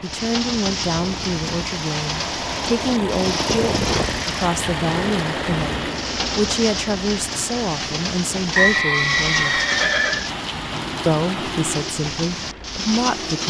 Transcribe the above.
He turned and went down through the orchard lane, taking the old field path across the valley and up the hill, which he had traversed so often and so joyfully in boyhood. "Go," he said simply, "but not the